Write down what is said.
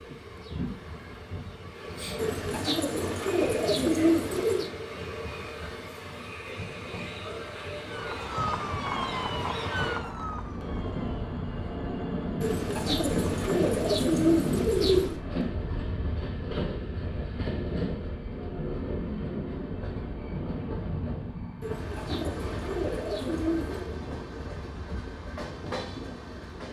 (no speech)